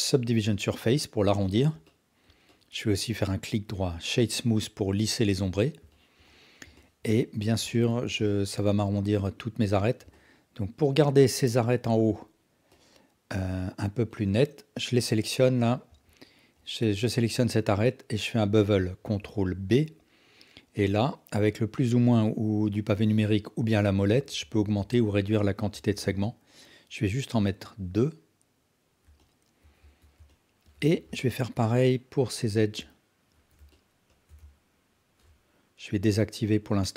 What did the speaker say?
Subdivision Surface pour l'arrondir. Je vais aussi faire un clic droit Shade Smooth pour lisser les ombrés. Et bien sûr, ça va m'arrondir toutes mes arêtes. Donc pour garder ces arêtes en haut un peu plus nettes, je les sélectionne là. Je sélectionne cette arête et je fais un bevel, CTRL B. Et là, avec le plus ou moins ou du pavé numérique ou bien la molette, je peux augmenter ou réduire la quantité de segments. Je vais juste en mettre 2. Et je vais faire pareil pour ces edges. Je vais désactiver pour l'instant